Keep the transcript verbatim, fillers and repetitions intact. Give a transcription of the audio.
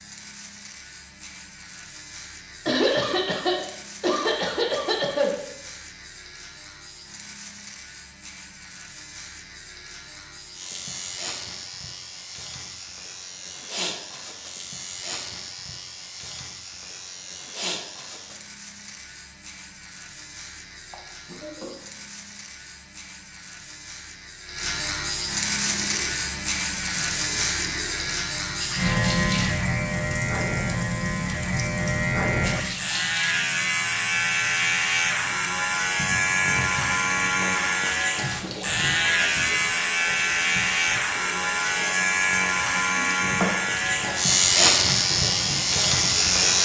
(no speech)